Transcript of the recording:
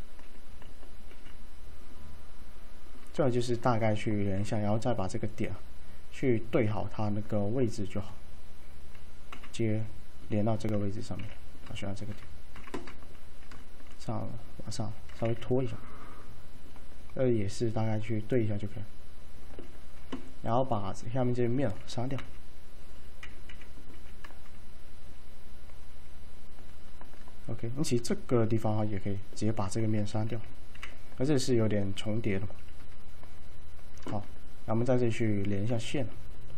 这就是大概去连一下，然后再把这个点去对好它那个位置就好，连到这个位置上面，选到这个点，往上稍微拖一下，也是大概去对一下就可以了。然后把下面这面删掉，其实这个地方也可以直接把这个面删掉，而这是有点重叠的嘛。好，然后我们在这里去连一下线。